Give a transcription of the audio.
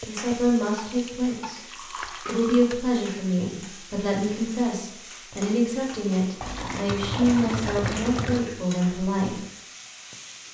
Since I learn must take place, it will be a pleasure for me, but let me confess that in accepting it I have shewn myself more grateful than polite.